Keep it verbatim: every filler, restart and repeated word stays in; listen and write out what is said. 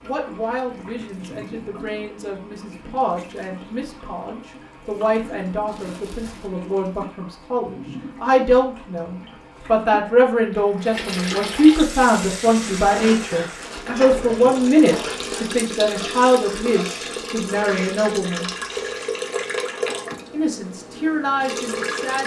What wild visions entered the brains of Missus Podge and Miss Podge, the wife and daughter of the principal of Lord Buckram's College, I don't know, but that reverend old gentleman was too profound a flunkey by nature, just for one minute to think that a child of his could marry a nobleman. Innocence tyrannized into sad